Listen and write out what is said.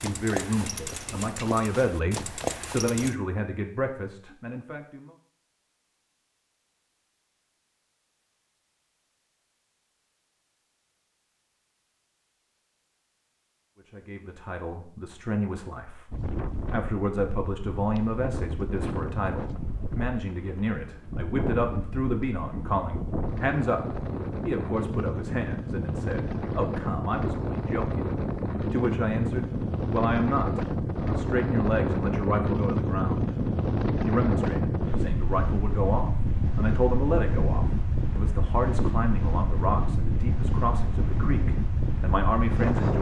He was very roomy, and liked to lie abed late, so that I usually had to get breakfast, and in fact do most. Which I gave the title, The Strenuous Life. Afterwards I published a volume of essays with this for a title. Managing to get near it, I whipped it up and threw the beat on him, calling, "Hands up!" He of course put up his hands, and then said, "Oh come, I was only joking." To which I answered, "Well, I am not. Now straighten your legs and let your rifle go to the ground." He remonstrated, saying the rifle would go off, and I told him to let it go off. It was the hardest climbing along the rocks and the deepest crossings of the creek, and my army friends enjoyed